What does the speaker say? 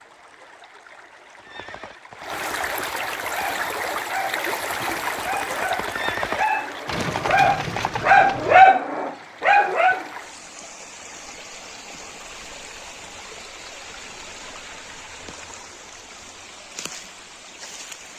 (no speech)